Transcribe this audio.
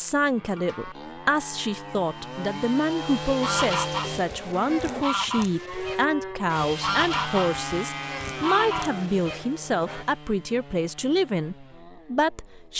sank a little as she thought that the man who possessed such wonderful sheep and cows and horses might have built himself a prettier place to live in. But